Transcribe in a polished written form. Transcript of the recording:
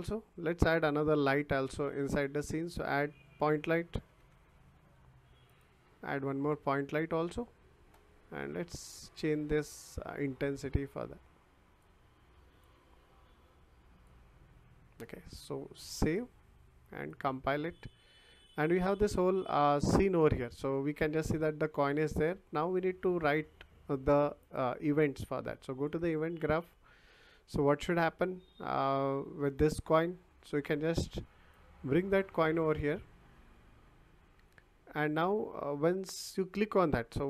also let's add another light also inside the scene. So add point light, add one more point light also, and let's change this intensity further. Okay, so save and compile it, and we have this whole scene over here. So we can just see that the coin is there. Now we need to write the events for that. So go to the event graph. So what should happen with this coin? So you can just bring that coin over here, and now once you click on that, so